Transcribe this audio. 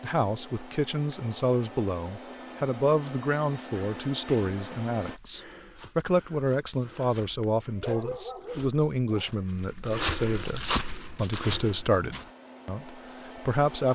house, with kitchens and cellars below, had above the ground floor 2 stories and attics. Recollect what our excellent father so often told us. It was no Englishman that thus saved us. Monte Cristo started. Perhaps after